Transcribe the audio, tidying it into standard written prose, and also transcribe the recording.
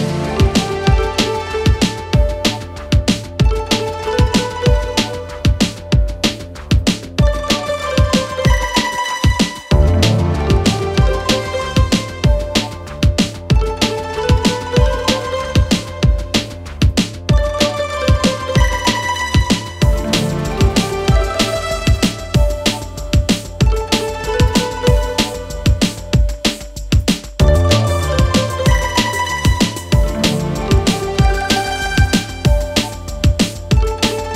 (no speech)